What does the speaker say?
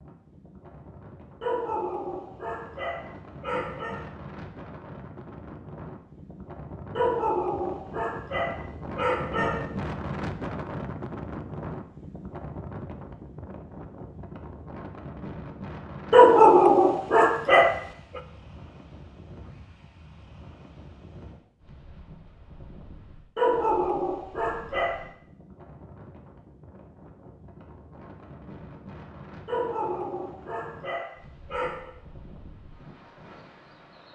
(no speech)